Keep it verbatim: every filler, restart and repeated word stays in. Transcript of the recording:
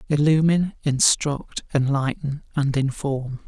Illumine, instruct, enlighten, and inform.